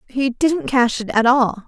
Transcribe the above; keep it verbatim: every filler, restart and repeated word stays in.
He didn't cash it at all.